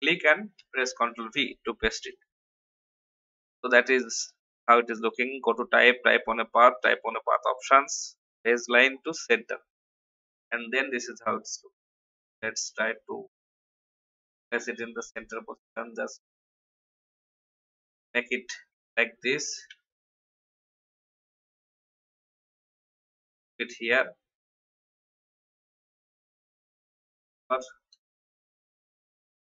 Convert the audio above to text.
click and press Ctrl V to paste it. So that is how it is looking. Go to type on a path, options, baseline to center, and then this is how it's looking. Let's try to place it in the center position. Just make it like this. It here. But